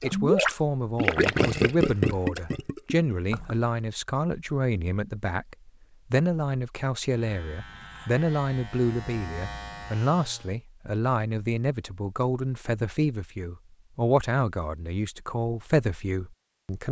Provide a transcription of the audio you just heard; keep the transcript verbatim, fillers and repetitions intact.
Its worst form of all was the ribbon border, generally a line of scarlet geranium at the back, then a line of calceolaria, then a line of blue lobelia, and lastly a line of the inevitable golden feather feverfew, or what our gardener used to call featherfew.